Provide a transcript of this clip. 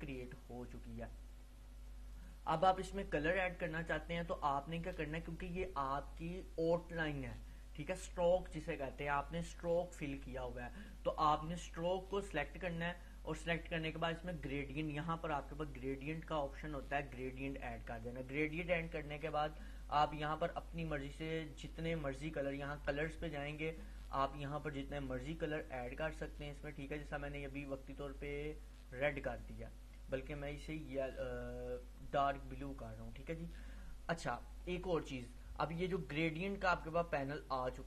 Create हो चुकी है। अब आप इसमें कलर ऐड करना चाहते हैं तो आपने क्या करना है, क्योंकि ये आपकी आउटलाइन है, ठीक है, स्ट्रोक जिसे कहते हैं, आपने स्ट्रोक फिल किया हुआ है, तो आपने स्ट्रोक को सिलेक्ट करना है और सिलेक्ट करने के बाद इसमें ग्रेडियंट, यहाँ पर आपके पास ग्रेडियंट का ऑप्शन होता है, ग्रेडियंट ऐड कर देना। ग्रेडियंट ऐड करने के बाद आप यहाँ पर अपनी मर्जी से जितने मर्जी कलर, यहाँ कलर्स पे जाएंगे, आप यहाँ पर जितने मर्जी कलर ऐड कर सकते हैं इसमें, ठीक है। जैसा मैंने अभी वक्ती तौर पे रेड कर दिया, बल्कि मैं इसे डार्क ब्लू कर रहा हूँ, ठीक है जी। अच्छा, एक और चीज, अब ये जो ग्रेडियंट का आपके पास पैनल आ चुका